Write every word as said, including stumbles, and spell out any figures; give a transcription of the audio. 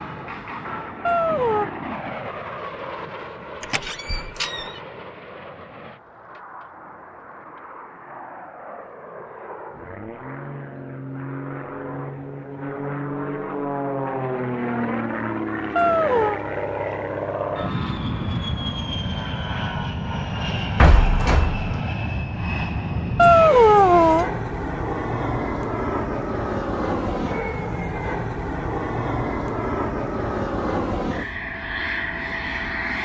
(no speech)